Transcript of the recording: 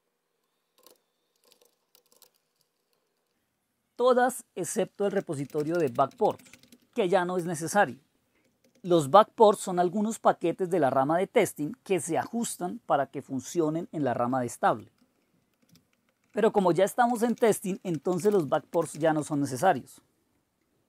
Todas excepto el repositorio de backports, que ya no es necesario. Los backports son algunos paquetes de la rama de testing que se ajustan para que funcionen en la rama de estable. Pero como ya estamos en testing, entonces los backports ya no son necesarios.